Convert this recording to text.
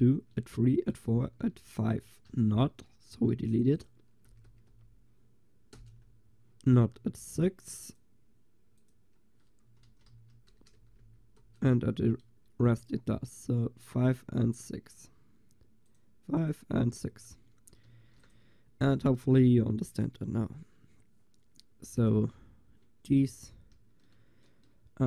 2, at 3, at 4, at 5, not, so we delete it. Not at 6. And at the rest it does, so 5 and 6. 5 and 6. And hopefully you understand that now. So these